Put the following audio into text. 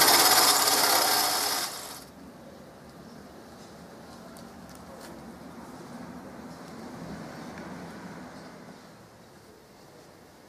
(no speech)